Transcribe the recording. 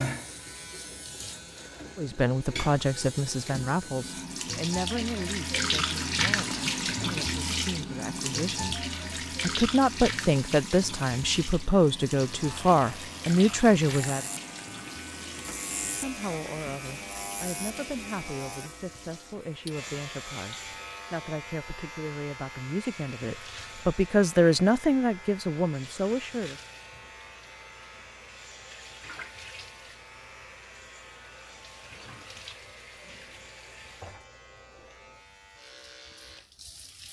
Always been with the projects of Mrs. Van Raffles, and never in the least schemes of acquisition. I could not but think that this time she proposed to go too far. A new treasure was added. Somehow or other, I have never been happy over the successful issue of the Enterprise. Not that I care particularly about the music end of it, but because there is nothing that gives a woman so assured of